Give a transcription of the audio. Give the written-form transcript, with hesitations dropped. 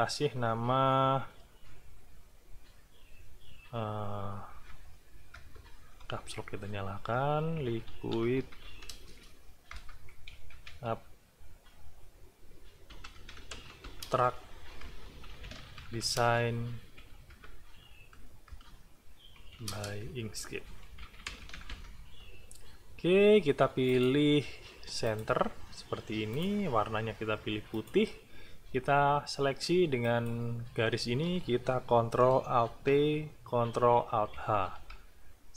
kasih nama caps lock, kita nyalakan liquid abstract design by Inkscape. Oke, kita pilih center seperti ini, warnanya kita pilih putih, kita seleksi dengan garis ini, kita Ctrl Alt T, Ctrl Alt H